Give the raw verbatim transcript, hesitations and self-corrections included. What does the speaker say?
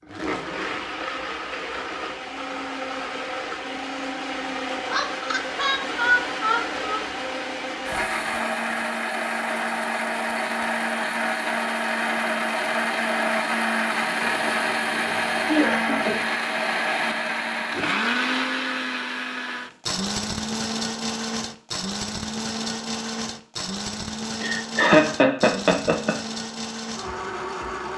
(no speech)